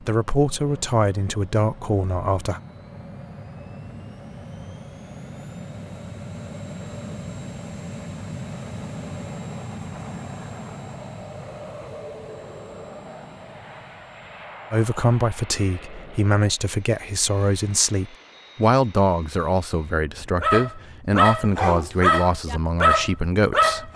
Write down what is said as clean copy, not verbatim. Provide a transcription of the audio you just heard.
The reporter retired into a dark corner after overcome by fatigue, he managed to forget his sorrows in sleep. Wild dogs are also very destructive and often cause great losses among our sheep and goats.